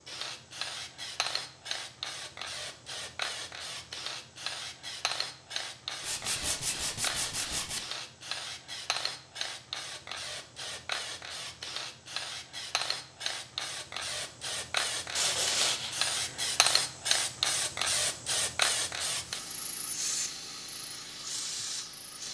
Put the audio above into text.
(no speech)